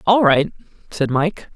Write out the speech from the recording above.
"All right," said Mike.